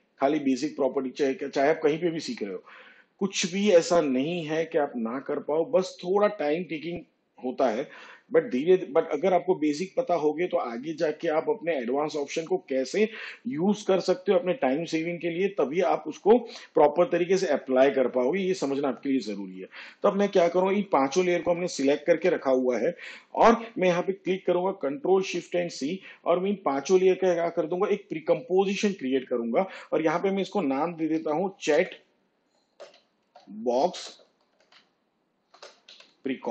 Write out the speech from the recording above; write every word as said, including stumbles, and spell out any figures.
खाली basic property, चाहे चाहे आप कहीं पे भी सीख रहे हो, कुछ भी ऐसा नहीं है कि आप ना कर पाओ, बस थोड़ा टाइम टेकिंग होता है। बट धीरे बट अगर आपको बेसिक पता होगे तो आगे जाके आप अपने एडवांस ऑप्शन को कैसे यूज कर सकते हो अपने टाइम सेविंग के लिए, तभी आप उसको प्रॉपर तरीके से अप्लाई कर पाओगे, ये समझना आपके लिए जरूरी है। तो अब मैं क्या करूँ, इन पांचों लेयर को हमने सिलेक्ट करके रखा हुआ है और मैं यहाँ पे क्लिक करूंगा कंट्रोल शिफ्ट एंड सी और मैं इन पांचों लेयर का क्या कर दूंगा, एक प्रीकम्पोजिशन क्रिएट करूंगा और यहाँ पे मैं इसको नाम दे देता हूं चैट बॉक्स प्रीकॉम।